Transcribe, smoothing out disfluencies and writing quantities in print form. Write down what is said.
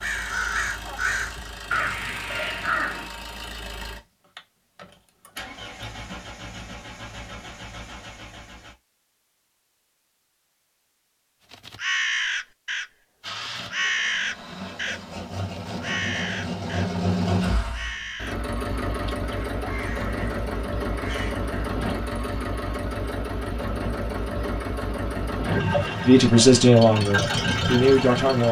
Need to persist any longer. You knew Dartagnan